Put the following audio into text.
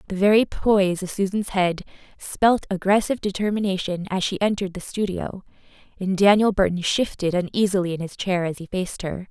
The very poise of Susan's head spelt aggressive determination as she entered the studio, and Daniel Burton shifted uneasily in his chair as he faced her.